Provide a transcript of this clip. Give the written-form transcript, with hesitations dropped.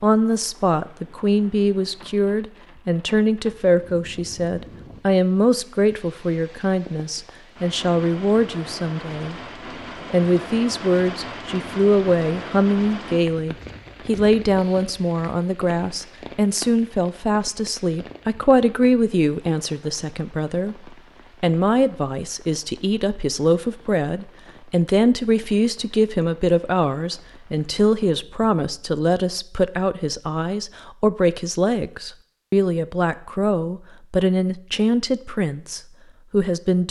On the spot the queen bee was cured, and turning to Ferko she said, "I am most grateful for your kindness, and shall reward you some day." And with these words she flew away, humming gaily. He lay down once more on the grass, and soon fell fast asleep. "I quite agree with you," answered the second brother, "and my advice is to eat up his loaf of bread, and then to refuse to give him a bit of ours until he has promised to let us put out his eyes or break his legs." Really a black crow, but an enchanted prince, who has been